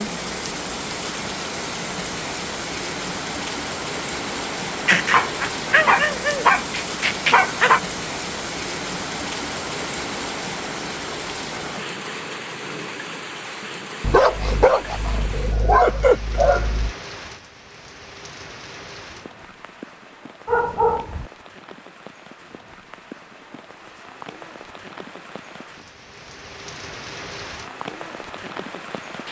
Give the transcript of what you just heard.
(no speech)